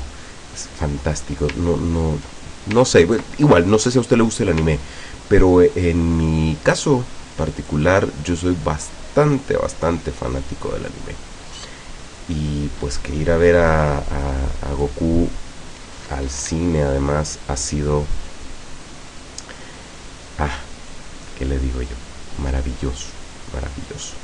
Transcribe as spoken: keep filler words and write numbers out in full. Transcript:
Es fantástico. No, no, no sé, igual, no sé si a usted le gusta el anime, pero en mi caso particular yo soy bastante, bastante fanático del anime. Y pues que ir a ver a, a, a Goku al cine además ha sido, ah, ¿qué le digo yo? Maravilloso, maravilloso.